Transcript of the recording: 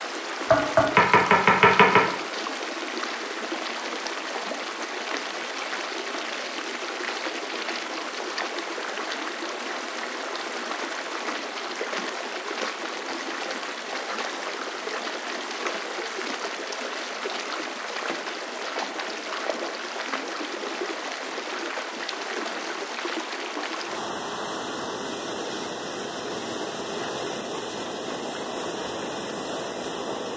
(no speech)